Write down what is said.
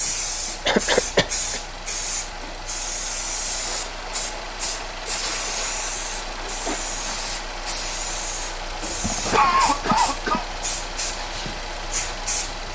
(no speech)